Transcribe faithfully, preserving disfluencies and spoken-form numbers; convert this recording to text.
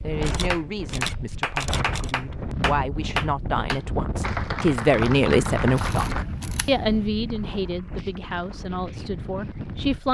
There is no reason, Mister Potter agreed, why we should not dine at once. 'Tis very nearly seven o'clock. She envied and hated the big house and all it stood for. She flung